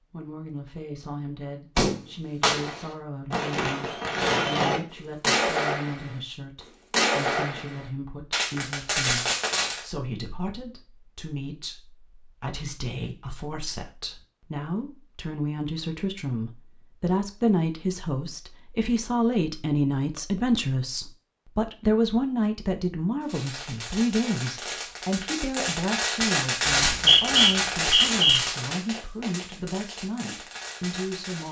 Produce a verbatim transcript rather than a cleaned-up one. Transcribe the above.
When Morgan Le Fay saw him dead, she made great sorrow out of weeping, and in weep she let fall him into his shirt, and so she let him put into a tomb. So he departed to meet at his day aforeset. Now turn we unto Sir Tristram, that asked the knight his host if he saw late any knights adventurous. But there was one knight that did marvellously three days, and he bare a black shield, and that all knights did cover after while he proved the best knight, unto Sir